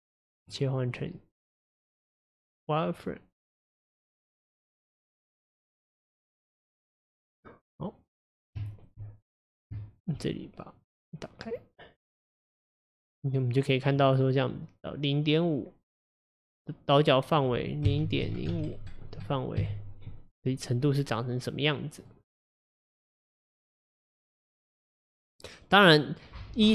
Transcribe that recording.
切换成 wireframe。好，这里把它打开，我们就可以看到说，这样到 0.5 倒角范围 0.05 的范围，所以程度是长成什么样子？当然，